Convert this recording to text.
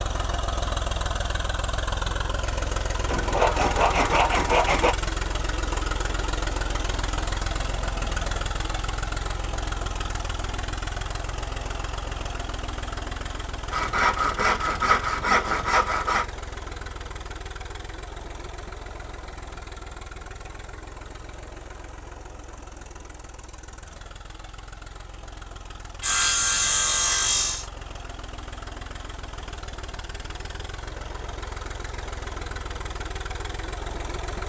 (no speech)